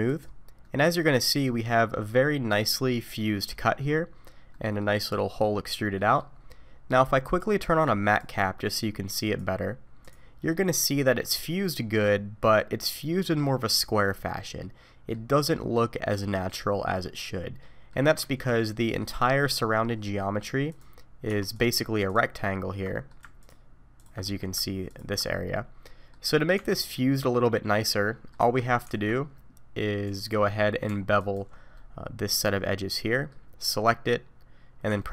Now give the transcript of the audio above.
smooth. And as you're going to see, we have a very nicely fused cut here and a nice little hole extruded out. Now if I quickly turn on a matte cap just so you can see it better, you're going to see that it's fused good, but it's fused in more of a square fashion. It doesn't look as natural as it should. And that's because the entire surrounded geometry is basically a rectangle here, as you can see this area. So to make this fused a little bit nicer, all we have to do is go ahead and bevel this set of edges here, select it, and then